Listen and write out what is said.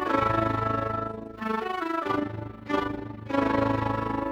(no speech)